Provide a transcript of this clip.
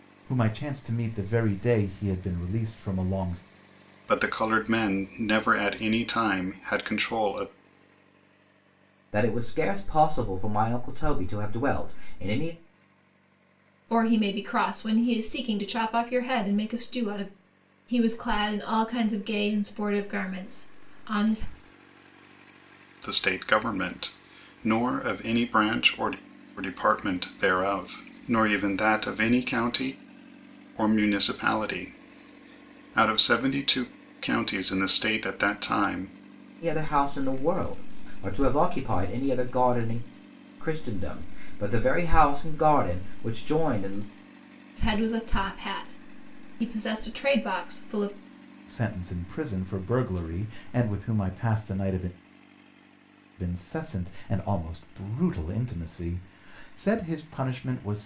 whom I chanced to meet the very day he had been released from a long... But the colored men never at any time had control of... That it was scarce possible for my Uncle Toby to have dwelt in any... Or he may be cross when he is seeking to chop off your head and make a stew out of... He was clad in all kinds of gay and sportive garments. On his... The state government, nor of any branch or department thereof, nor even that of any county or municipality. Out of 72 counties in the state at that time, any other house in the world, or to have occupied any other garden in Christendom, but the very house and garden which joined in... His head was a top hat. He possessed a trade box full of... Sentence in prison for burglary, and with whom I passed a night of incessant and almost brutal intimacy, said his punishment was